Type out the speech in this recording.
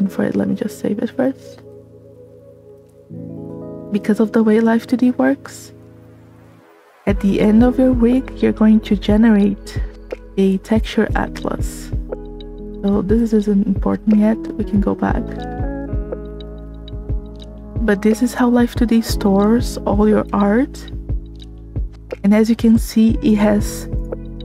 for it. Let me just save it first. Because of the way Life2D works, at the end of your rig, you're going to generate a texture atlas. So this isn't important yet, we can go back. But this is how Life2D stores all your art. And as you can see, it has